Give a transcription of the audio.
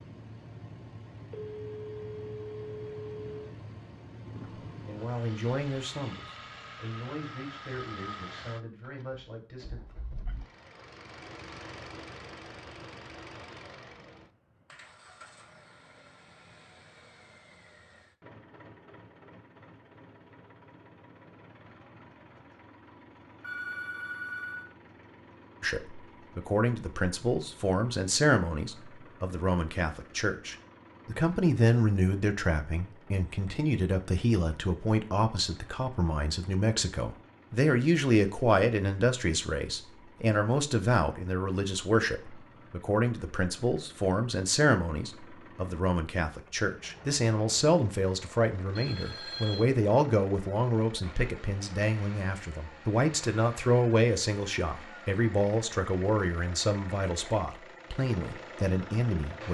And while enjoying their slumbers, a noise reached their ears which sounded very much like distant thunder. According to the principles, forms, and ceremonies of the Roman Catholic Church. The company then renewed their trapping and continued it up the Gila to a point opposite the copper mines of New Mexico. They are usually a quiet and industrious race, and are most devout in their religious worship, according to the principles, forms, and ceremonies of the Roman Catholic Church. This animal seldom fails to frighten the remainder, when away they all go with long ropes and picket pins dangling after them. The whites did not throw away a single shot. Every ball struck a warrior in some vital spot, plainly that an enemy was